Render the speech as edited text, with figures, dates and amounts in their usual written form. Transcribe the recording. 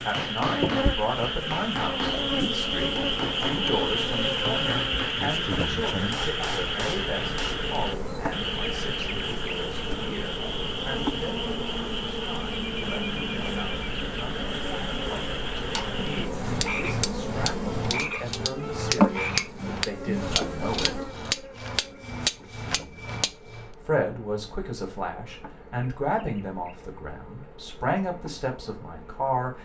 At 9, we're brought up at my house on Lee Street, 2 doors from the corner, and the children take their very best, Molly and my 6 little girls for beer, and then for the first time let me miss out nothing but the pleasure of taking tea and eating the scrap of food and from the cereal. They did not know it. Fred was quick as a flash, and grabbing them off the ground, sprang up the steps of my car